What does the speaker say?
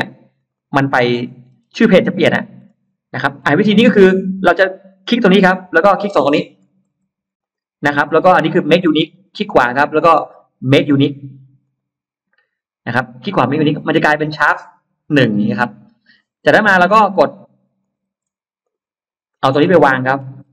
มันไปชื่อเพจจะเปลี่ยนนะครับวิธีนี้ก็คือเราจะคลิกตรงนี้ครับแล้วก็คลิก2ตรงนี้นะครับแล้วก็อันนี้คือ make unique คลิกขวาครับแล้วก็ make unique นะครับคลิกขวา make unique มันจะกลายเป็น sharp 1อย่างนี้ครับจากนั้นมาเราก็กดเอาตัวนี้ไปวางครับ